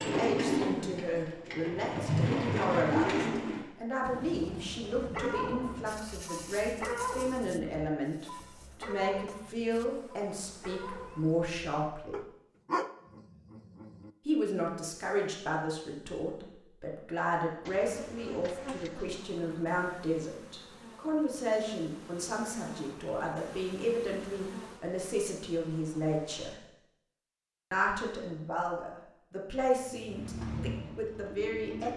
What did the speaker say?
Eggs into her relaxed and demoralized, and I believe she looked to the influx of the great feminine element to make it feel and speak more sharply. He was not discouraged by this retort, but glided gracefully off to the question of Mount Desert, conversation on some subject or other being evidently a necessity of his nature. United and vulgar, the place seemed thick with the very